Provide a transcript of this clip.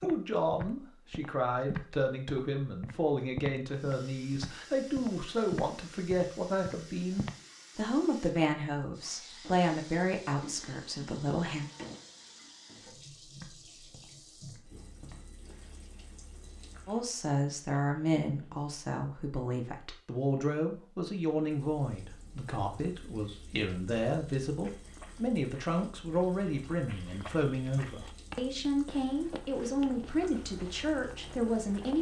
"Oh, John," she cried, turning to him and falling again to her knees, "I do so want to forget what I have been." The home of the Van Hoves lay on the very outskirts of the little hamlet. Cole says there are men also who believe it. The wardrobe was a yawning void. The carpet was here and there visible. Many of the trunks were already brimming and foaming over. When came, it was only printed to the church. There wasn't any